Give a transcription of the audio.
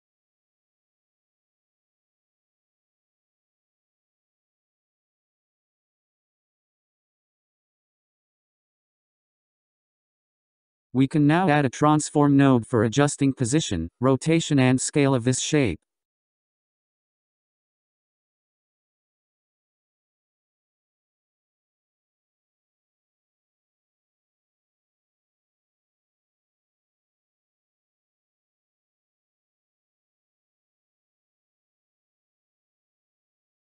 We can now add a transform node for adjusting position, rotation and scale of this shape.